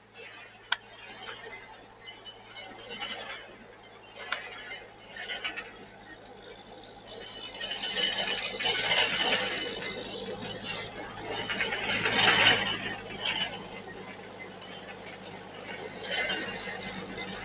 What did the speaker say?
(no speech)